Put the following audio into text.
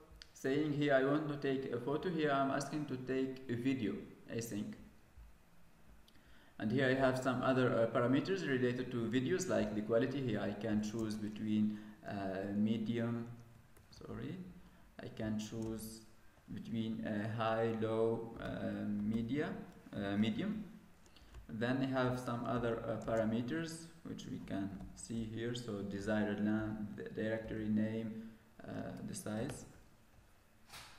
saying here I want to take a photo. Here I'm asking to take a video, I think. And here I have some other parameters related to videos, like the quality. Here I can choose between medium, I can choose between high, low, medium. Then I have some other parameters which we can see here. So desired length, the directory name, the size.